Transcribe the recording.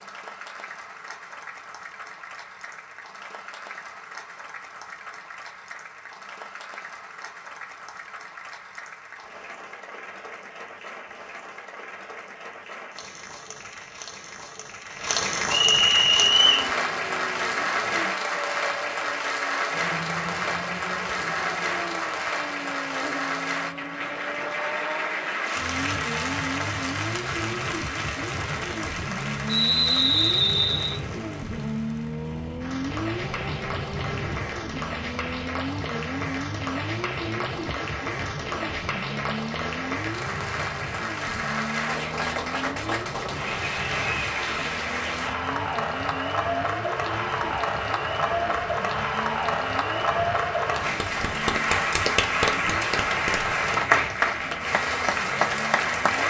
(no speech)